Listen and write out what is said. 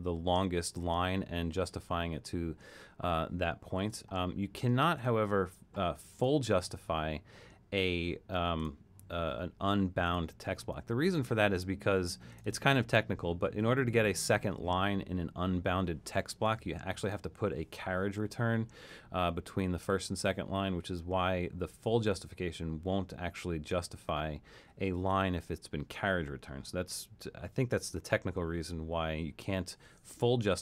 the longest line and justifying it to that point. You cannot, however, full justify an unbound text block. The reason for that is because it's kind of technical, but in order to get a second line in an unbounded text block, you actually have to put a carriage return between the first and second line, which is why the full justification won't actually justify a line if it's been carriage returned. So I think that's the technical reason why you can't full justify